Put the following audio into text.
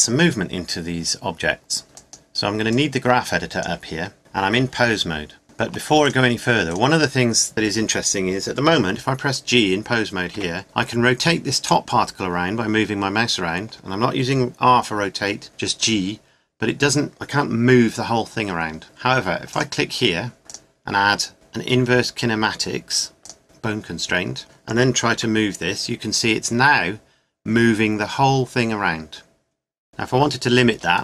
some movement into these objects. So I'm going to need the graph editor up here, and I'm in pose mode. But before I go any further, one of the things that is interesting is at the moment, if I press G in pose mode here, I can rotate this top particle around by moving my mouse around, and I'm not using R for rotate, just G, but I can't move the whole thing around. However, if I click here and add an inverse kinematics bone constraint, and then try to move this, you can see it's now moving the whole thing around. Now if I wanted to limit that,